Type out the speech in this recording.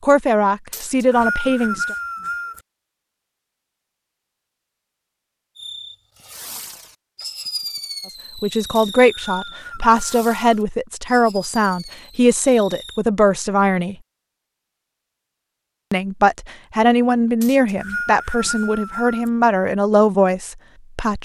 Courfeyrac, seated on a paving stone. Which is called Grapeshot, passed overhead with its terrible sound. He assailed it with a burst of irony. But had anyone been near him, that person would have heard him mutter in a low voice, "Patch."